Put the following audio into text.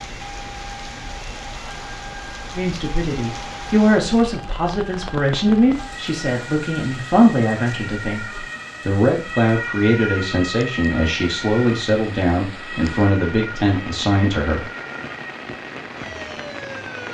Extreme stupidity. You are a source of positive inspiration to me, she said, looking at me fondly, I ventured to think. The red cloud created a sensation as she slowly settled down in front of the big tent assigned to her.